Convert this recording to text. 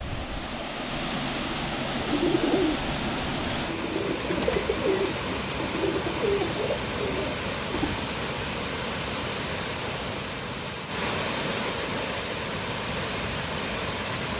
(no speech)